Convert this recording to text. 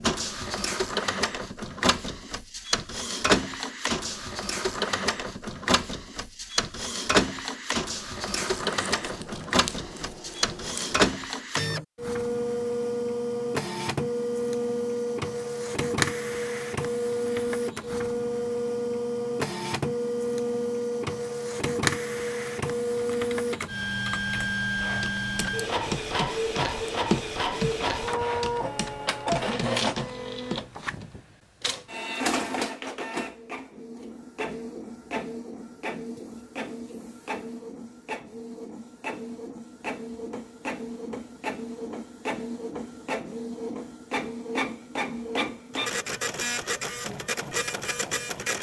(no speech)